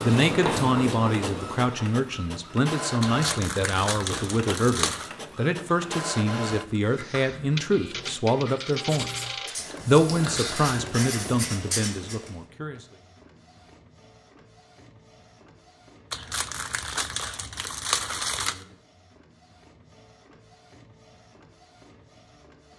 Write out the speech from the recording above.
The naked, tawny bodies of the crouching urchins blended so nicely at that hour with the withered herbage that at first it seemed as if the earth had, in truth, swallowed up their forms, though when surprise permitted Duncan to bend his look more curiously.